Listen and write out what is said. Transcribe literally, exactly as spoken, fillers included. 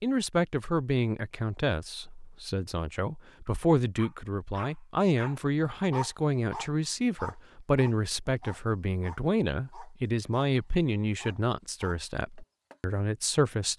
"In respect of her being a countess," said Sancho, before the duke could reply, "I am for your highness going out to receive her, but in respect of her being a duenna, it is my opinion you should not stir a step." On its surface